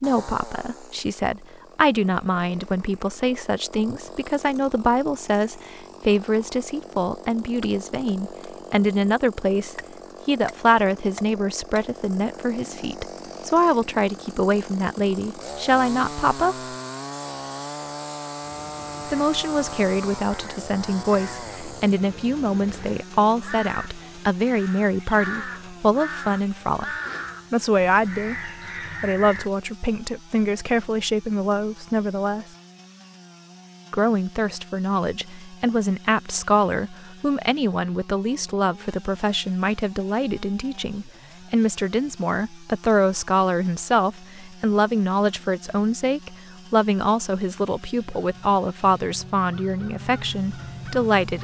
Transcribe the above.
"No, Papa," she said. "I do not mind when people say such things, because I know the Bible says, 'Favor is deceitful, and beauty is vain,' and in another place, 'He that flattereth his neighbor spreadeth a net for his feet.' So I will try to keep away from that lady. Shall I not, Papa?" The motion was carried without a dissenting voice, and in a few moments they all set out, a very merry party, full of fun and frolic. "That's the way I'd do, but I love to watch her pink-tipped fingers carefully shaping the loaves, nevertheless." Growing thirst for knowledge, and was an apt scholar, whom anyone with the least love for the profession might have delighted in teaching, and Mr. Dinsmore, a thorough scholar himself, and loving knowledge for its own sake, loving also his little pupil with all a father's fond yearning affection, delighted